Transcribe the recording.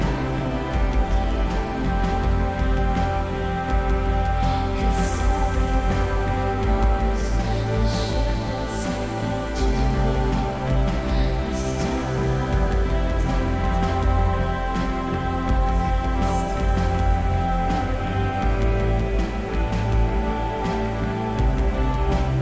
(no speech)